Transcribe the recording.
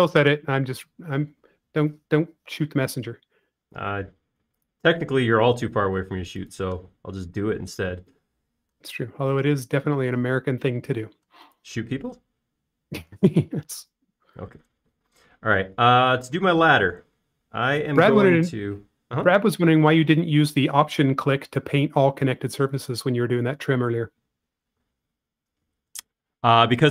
said it. Don't shoot the messenger. Technically, you're all too far away from me to shoot, so I'll just do it instead. It's true, although it is definitely an American thing to do. Shoot people? Yes. Okay. All right. To do my ladder, I am Brad was wondering why you didn't use the option click to paint all connected surfaces when you were doing that trim earlier. Because